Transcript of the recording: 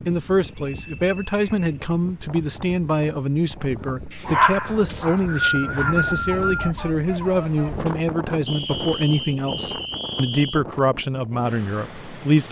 in the first place. If advertisement had come to be the standby of a newspaper, the capitalist owning the sheet would necessarily consider his revenue from advertisement before anything else. The deeper corruption of modern Europe leads